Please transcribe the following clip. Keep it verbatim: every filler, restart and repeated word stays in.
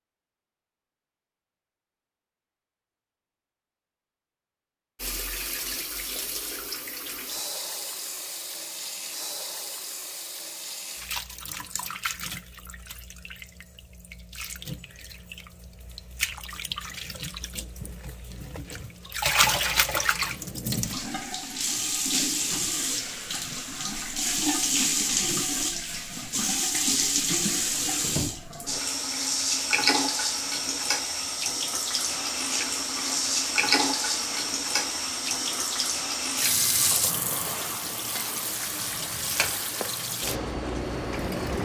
(no speech)